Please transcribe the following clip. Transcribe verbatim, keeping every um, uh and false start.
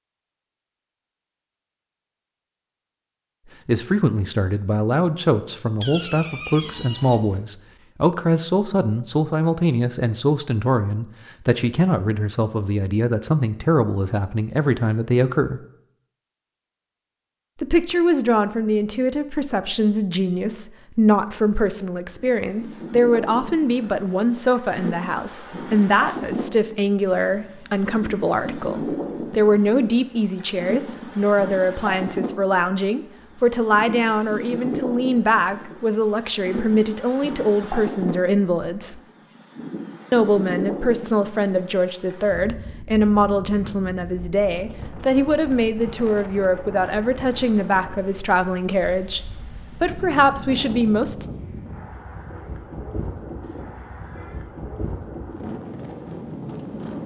is frequently started by loud shouts from the whole staff of clerks and small boys, outcries so sudden, so simultaneous, and so stentorian, that she cannot rid herself of the idea that something terrible is happening every time that they occur. The picture was drawn from the intuitive perceptions of genius, not from personal experience. There would often be but one sofa in the house, and that a stiff, angular, uncomfortable article. There were no deep easy chairs, nor other appliances for lounging, for to lie down or even to lean back was a luxury permitted only to old persons or invalids. A nobleman, a personal friend of George the Third, and a model gentleman of his day, that he would have made the tour of Europe without ever touching the back of his travelling carriage. But perhaps we should be most